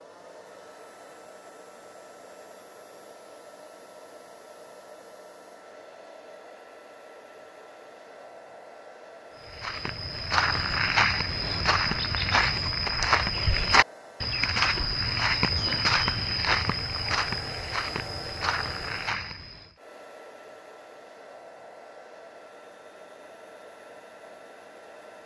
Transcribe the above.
(no speech)